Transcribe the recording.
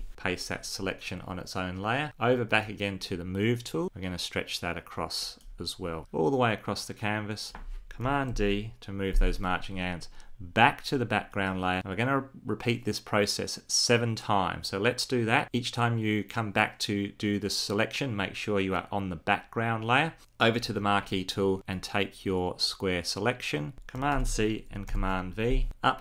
paste that selection on its own layer. Over back again to the move tool. We're going to stretch that across as well, all the way across the canvas. Command D to move those marching ants back to the background layer. We're going to repeat this process 7 times. So let's do that. Each time you come back to do the selection, make sure you are on the background layer. Over to the marquee tool and take your square selection. Command C and Command V. Up